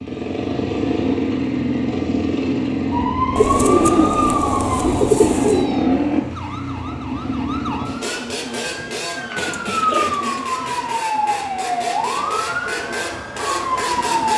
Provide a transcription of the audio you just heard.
(no speech)